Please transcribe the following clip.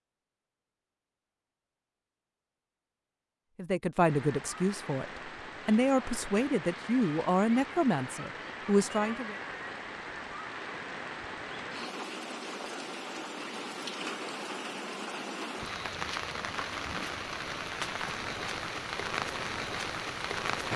If they could find a good excuse for it, and they are persuaded that you are a necromancer who is trying to...